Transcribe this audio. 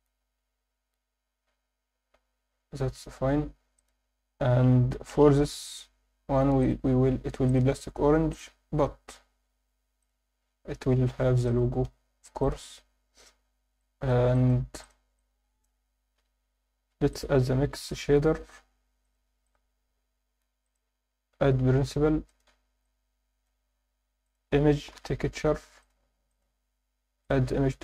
That's fine. And for this one it will be plastic orange, but it will have the logo, of course. And let's add the mix shader, add principle, image texture, add image